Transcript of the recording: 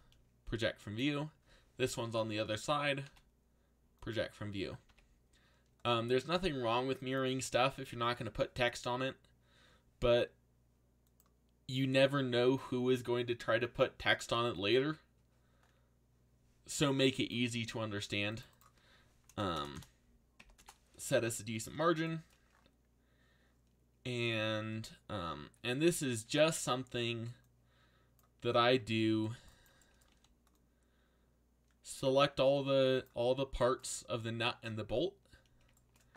project from view. This one's on the other side, project from view. There's nothing wrong with mirroring stuff if you're not going to put text on it, but you never know who is going to try to put text on it later. So make it easy to understand. Set us a decent margin. And this is just something that I do. Select all the parts of the nut and the bolt.